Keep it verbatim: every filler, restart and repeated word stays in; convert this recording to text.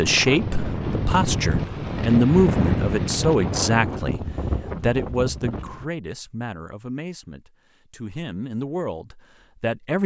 the shape, the posture, and the movement of it so exactly that it was the greatest matter of amazement to him in the world that every